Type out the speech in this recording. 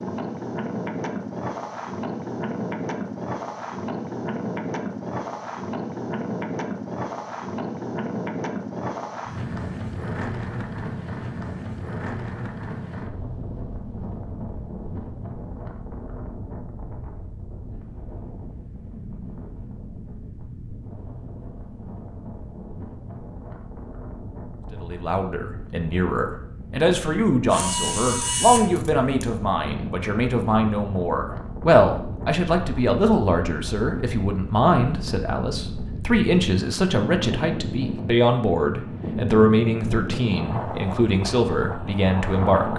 Louder and nearer. And as for you, John Silver, long you've been a mate of mine, but you're mate of mine no more. Well, I should like to be a little larger, sir, if you wouldn't mind, said Alice. 3 inches is such a wretched height to be. They on board, and the remaining 13, including Silver, began to embark.